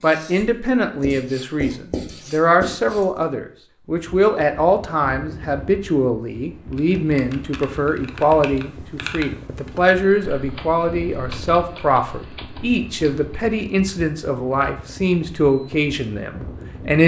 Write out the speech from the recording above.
But independently of this reason, there are several others, which will at all times habitually lead men to prefer equality to freedom. But the pleasures of equality are self-proffered. Each of the petty incidents of life seems to occasion them, and